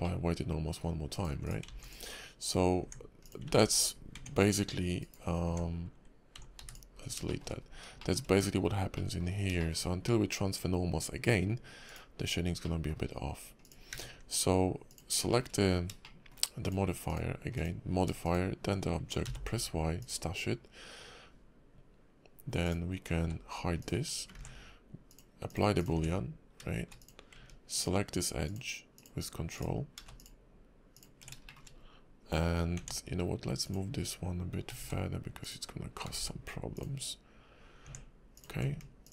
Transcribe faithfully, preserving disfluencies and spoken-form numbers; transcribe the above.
by waiting almost one more time, right? So that's basically, um, let's delete that. That's basically what happens in here. So until we transfer normals again, the shading is going to be a bit off. So select the, the modifier again, modifier, then the object, press Y, stash it. Then we can hide this, apply the boolean, right? Select this edge with control. And you know what, let's move this one a bit further because it's going to cause some problems. Okay,